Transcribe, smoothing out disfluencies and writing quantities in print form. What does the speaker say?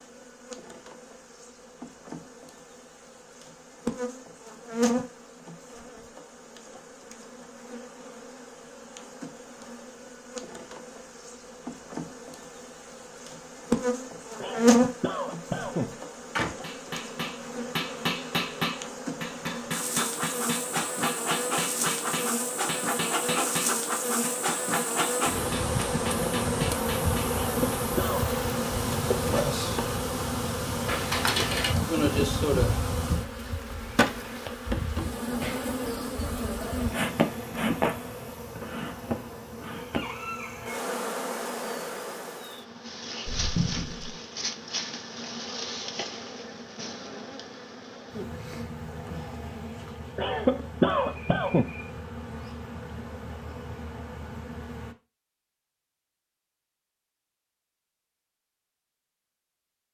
Just sort of